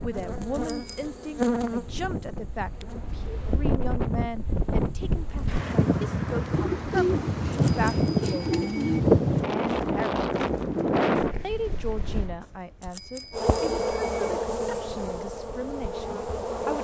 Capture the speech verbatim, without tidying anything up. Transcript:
With a woman's instinct, I jumped at the fact of a pea green young man and taken passage by his boat on the Cover to Bath for me and Harry. "Lady Georgina," I answered, "it is a perfect exception of discrimination. I would